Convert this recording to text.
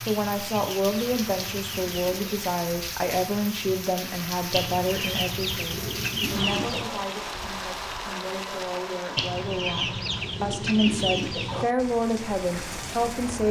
So when I sought worldly adventures for worldly desires, I ever ensured them and had the better in every case. And never divided from right or wrong. Asked him and said, Fair Lord of heaven, help and save